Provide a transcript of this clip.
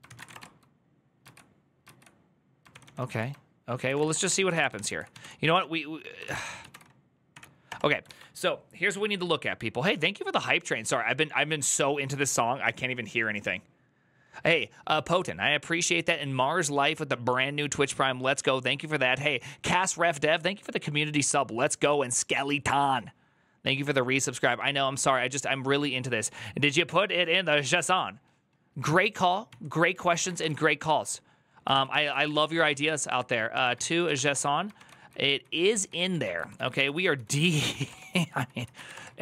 Okay. Okay, well, let's just see what happens here. You know what? Okay, so here's what we need to look at, people. Hey, thank you for the hype train. Sorry, I've been so into this song, I can't even hear anything. Hey, Potent, I appreciate that. And Mars Life with the brand new Twitch Prime, let's go. Thank you for that. Hey, Cass Ref Dev, thank you for the community sub, let's go. And Skeleton, thank you for the resubscribe. I know, I'm sorry, I'm really into this. Did you put it in the Jason? Great call, great questions, and great calls. I love your ideas out there. To Jason, it is in there. Okay, we are I mean,